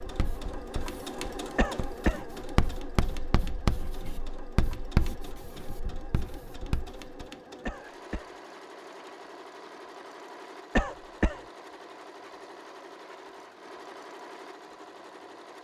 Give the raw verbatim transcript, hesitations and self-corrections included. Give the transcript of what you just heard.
(no speech)